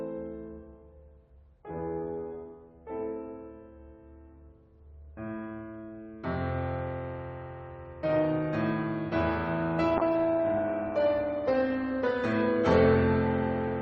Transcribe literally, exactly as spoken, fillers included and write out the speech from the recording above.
(no speech)